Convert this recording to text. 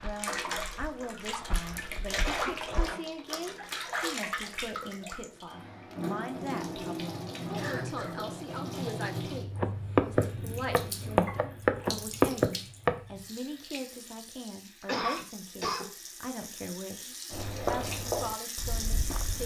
Well, I will this time, but if it gets pussy again, he must be put in the pitfall. Mind that, Pablo. Over time, Elsie, I'll do as I please. It's polite. I will tell you, as many kids as I can, or both some kids. I don't care which. That's the father, son,